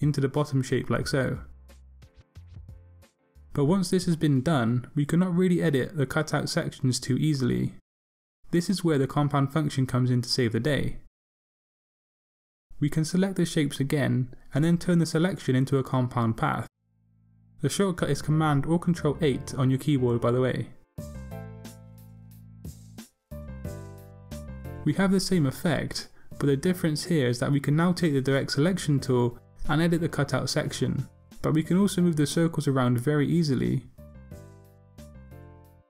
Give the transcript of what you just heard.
into the bottom shape like so. But once this has been done, we cannot really edit the cutout sections too easily. This is where the compound function comes in to save the day. We can select the shapes again and then turn the selection into a compound path. The shortcut is Command or Control 8 on your keyboard, by the way. We have the same effect, but the difference here is that we can now take the direct selection tool and edit the cutout section, but we can also move the circles around very easily.